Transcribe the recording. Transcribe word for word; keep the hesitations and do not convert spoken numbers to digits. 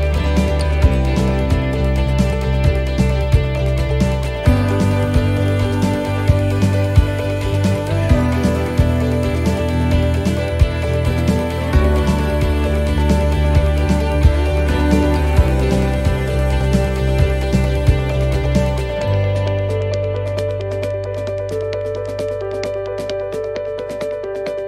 (no speech)